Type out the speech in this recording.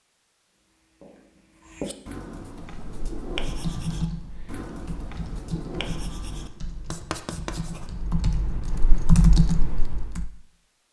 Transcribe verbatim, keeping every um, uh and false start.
(no speech)